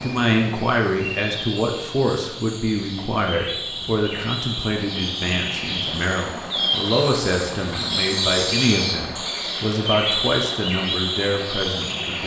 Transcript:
to my inquiry as to what force would be required for the contemplated advance into Maryland. The lowest estimate made by any of them was about twice the number there present with